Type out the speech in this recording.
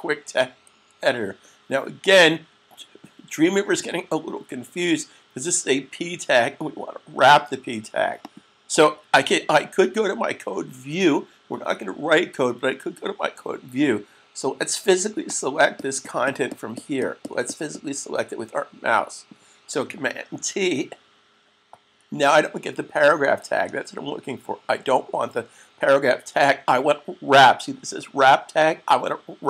quick text editor. Now again, Dreamweaver is getting a little confused because this is a P tag and we want to wrap the P tag. So I could go to my code view. We're not going to write code, but I could go to my code view. So let's physically select this content from here. Let's physically select it with our mouse. So Command T. Now I don't get the paragraph tag. That's what I'm looking for. I don't want the paragraph tag. I want wrap. See, this is wrap tag. I want to